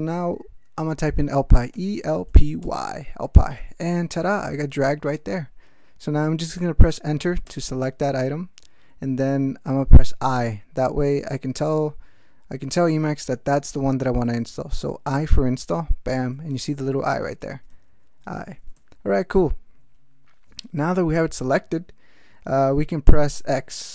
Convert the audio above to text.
Now I'm gonna type in Elpy, E-L-P-Y, Elpy, and ta-da, I got dragged right there. So now I'm just gonna press enter to select that item, and then I'm gonna press I. That way I can tell Emacs that that's the one that I want to install. So I for install, bam, and you see the little I right there. I. Alright, cool. Now that we have it selected, we can press X.